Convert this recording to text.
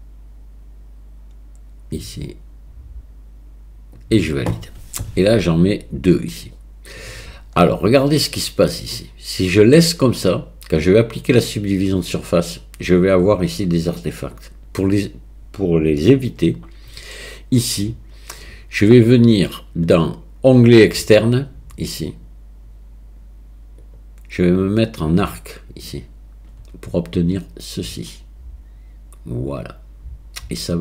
ici, et je valide. Et là, j'en mets 2 ici. Alors, regardez ce qui se passe ici. Si je laisse comme ça, quand je vais appliquer la subdivision de surface, je vais avoir ici des artefacts. Pour les éviter, ici, je vais venir dans onglet externe, ici. Je vais me mettre en arc, ici, pour obtenir ceci. Voilà. Et ça